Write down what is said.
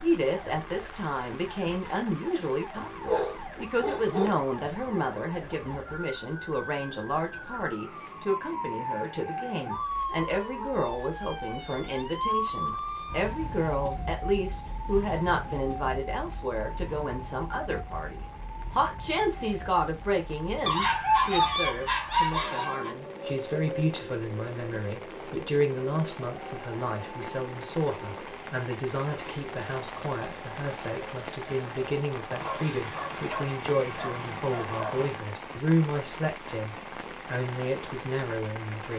Edith at this time became unusually popular because it was known that her mother had given her permission to arrange a large party to accompany her to the game, and every girl was hoping for an invitation. Every girl, at least, who had not been invited elsewhere to go in some other party. "Hot chance he's got of breaking in," he observed to Mr. Harmon. "She is very beautiful in my memory, but during the last months of her life we seldom saw her, and the desire to keep the house quiet for her sake must have been the beginning of that freedom which we enjoyed during the whole of our boyhood. The room I slept in, only it was narrower and